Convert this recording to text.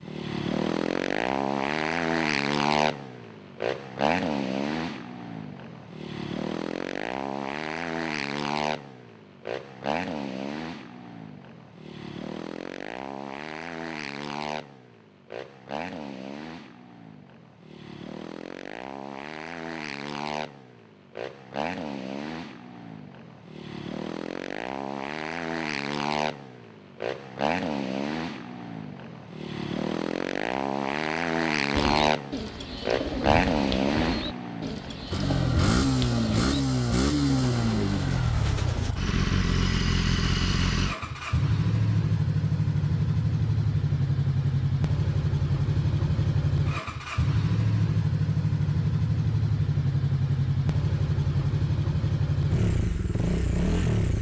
(no speech)